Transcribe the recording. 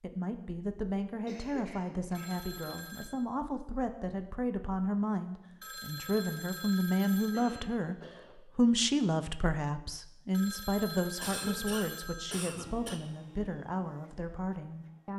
It might be that the banker had terrified this unhappy girl by some awful threat that had preyed upon her mind and driven her from the man who loved her, whom she loved perhaps, in spite of those heartless words which she had spoken in the bitter hour of their parting. Yeah.